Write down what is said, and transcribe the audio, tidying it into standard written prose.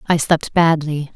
I slept badly.